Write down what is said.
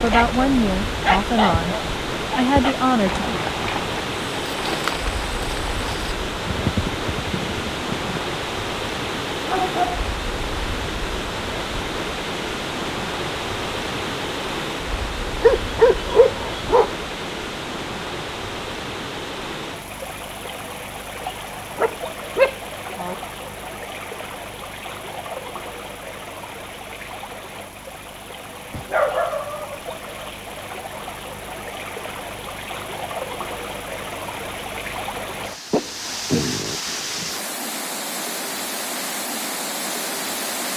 For about 1 year, off and on, I had the honor to